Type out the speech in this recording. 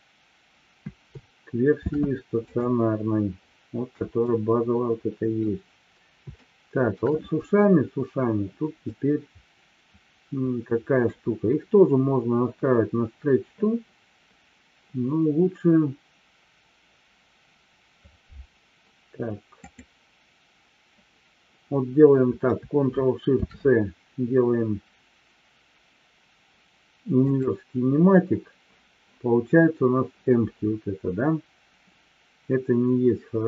к версии стационарной, вот которая базовая вот это есть. Так, а вот с ушами тут теперь какая штука. Их тоже можно настраивать на Stretch Tool. Но лучше так. Вот делаем так, Ctrl-Shift-C, делаем Inverse Kinematic. Получается у нас empty вот это, да? Это не есть хорошо.